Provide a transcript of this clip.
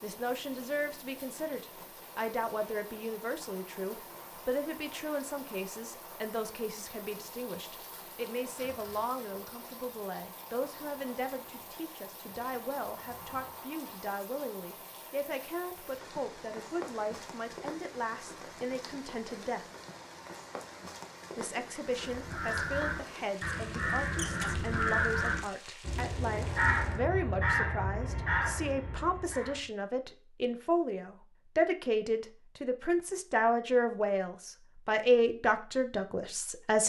This notion deserves to be considered. I doubt whether it be universally true, but if it be true in some cases, and those cases can be distinguished, it may save a long and uncomfortable delay. Those who have endeavored to teach us to die well have taught few to die willingly, yet I cannot but hope that a good life might end at last in a contented death. This exhibition has filled the heads of the artists and lovers of art. At length, very much surprised to see a pompous edition of it in folio, dedicated to the Princess Dowager of Wales, by a Dr. Douglas, as